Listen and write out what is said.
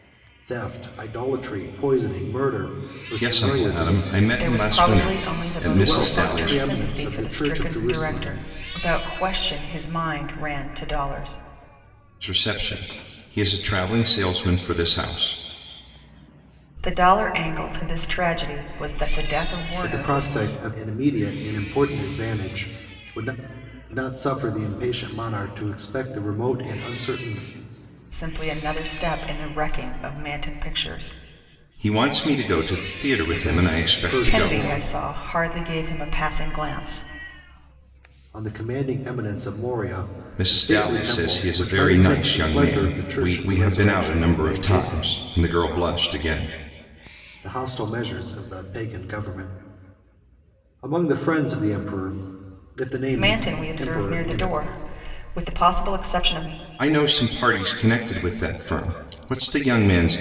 Theft, idolatry, poisoning, murder. Yes, Uncle Adam. I met him last winter at Mrs. Stallier's. Of the Church of Jerusalem. Director. Without question, his mind ran to dollars. Reception. He is a traveling salesman for this house. The dollar angle to this tragedy was that the death of Warner... But the prospect of an immediate and important advantage would not suffer the impatient monarch to expect the remote and uncertain... Simply another step in the wrecking of Manton Pictures. He wants me to go to the theater with him, and I expect to go. Kennedy, I saw, hardly gave him a passing glance. On the commanding eminence of Moria... Mrs. Dalley says he is a very nice young man. We have been out a number of times, and the girl blushed again. The hostile measures of the pagan government. Among the friends of the Emperor, if the name Manton we observed near the door, with the possible exception of... I know some parties connected with that firm. What's the young man's